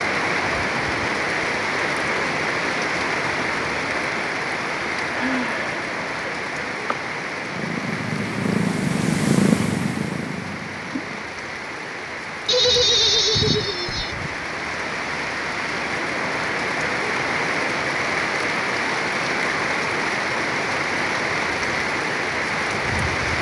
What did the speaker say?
(no speech)